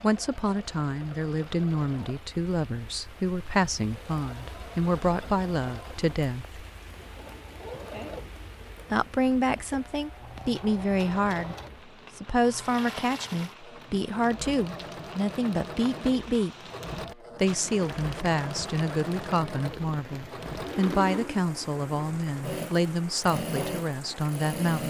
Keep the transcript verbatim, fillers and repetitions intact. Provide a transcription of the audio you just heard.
Once upon a time there lived in Normandy two lovers who were passing fond, and were brought by love to death. Not bring back something? Beat me very hard. Suppose farmer catch me. Beat hard too. Nothing but beat, beat, beat. They sealed them fast in a goodly coffin of marble, and by the counsel of all men laid them softly to rest on that mountain